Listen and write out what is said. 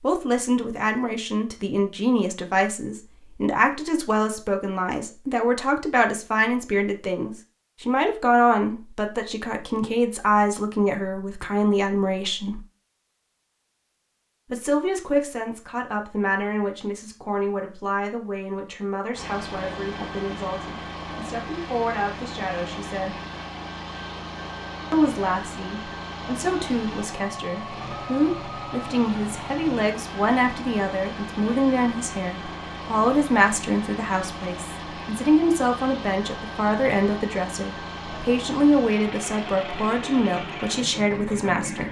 Both listened with admiration to the ingenious devices, and acted as well as spoken lies that were talked about as fine and spirited things. She might have gone on, but that she caught Kincaid's eyes looking at her with kindly admiration. But Sylvia's quick sense caught up the manner in which Mrs. Corney would apply the way in which her mother's housewifery had been exalted, and stepping forward out of the shadow, she said, "So was Lassie, and so too was Kester, who, lifting his heavy legs one after the other and smoothing down his hair, followed his master into the house-place, and sitting himself on a bench at the farther end of the dresser, patiently awaited the supper of porridge and milk which he shared with his master.